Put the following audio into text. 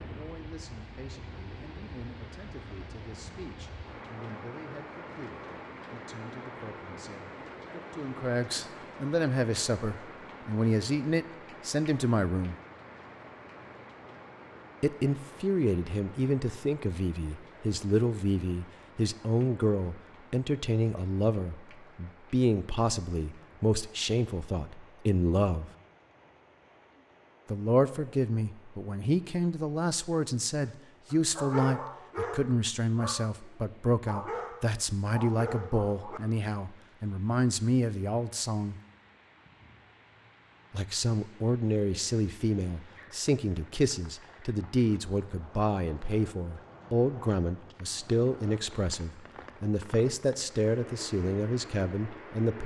The boy listened patiently and even attentively to his speech, and when Billy had concluded, he turned to the corporal and said, "Go to him, Craggs, and let him have his supper, and when he has eaten it, send him to my room." It infuriated him even to think of Vivi, his little Vivi, his own girl, entertaining a lover, being possibly, most shameful thought, in love. The Lord forgive me, but when he came to the last words and said, "Useful light," I couldn't restrain myself, but broke out, "That's mighty like a bull, anyhow, and reminds me of the old song." Like some ordinary silly female, sinking to kisses, to the deeds one could buy and pay for, old Grammont was still inexpressive, and the face that stared at the ceiling of his cabin and the